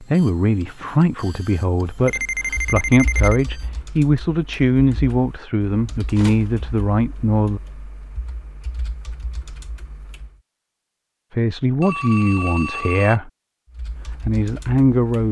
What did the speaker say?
They were really frightful to behold, but plucking up courage, he whistled a tune as he walked through them, looking neither to the right nor fiercely. "What do you want here?" And his anger rose